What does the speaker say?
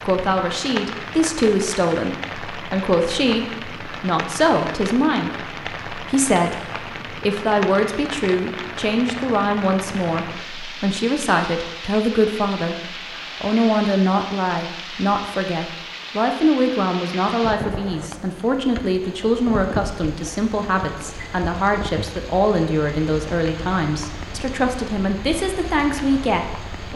Quoth Al-Rashid, "This too is stolen." And quoth she, "Not so, 'tis mine." He said, "If thy words be true, change the rhyme once more." When she recited, "Tell the good father, Onawandah not lie, not forget." Life in a wigwam was not a life of ease. Unfortunately, the children were accustomed to simple habits and the hardships that all endured in those early times. Esther trusted him, and this is the thanks we get.